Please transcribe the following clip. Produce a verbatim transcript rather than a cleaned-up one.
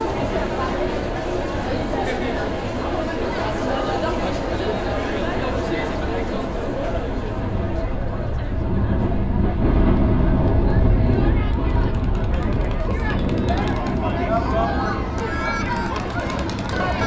(no speech)